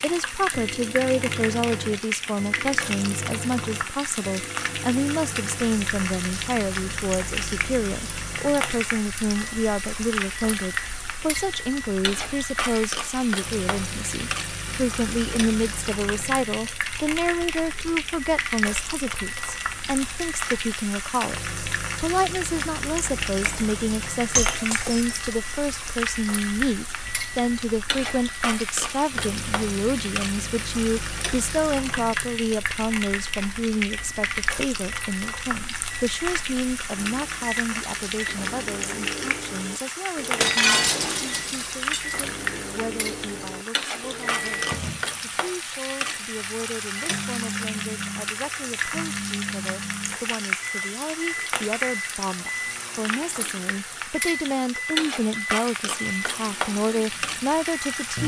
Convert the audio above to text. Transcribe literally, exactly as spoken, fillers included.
It is proper to vary the phraseology of these formal questions as much as possible, and we must abstain from them entirely towards a superior, or a person with whom we are but little acquainted, for such inquiries presuppose some degree of intimacy. Frequently, in the midst of a recital, the narrator through forgetfulness hesitates, and thinks that he can recall it. Politeness is not less opposed to making excessive complaints to the first person you meet than to the frequent and extravagant eulogiums which you bestow improperly upon those from whom you expect a favor in return. The surest means of not having the approbation of others in actions as well as other things is to solicit it, whether it be by looks or by words. The two souls to be avoided in this form of language are directly opposed to each other. The one is triviality, the other bombast, or necessary, but they demand infinite delicacy and tact in order neither to fatigue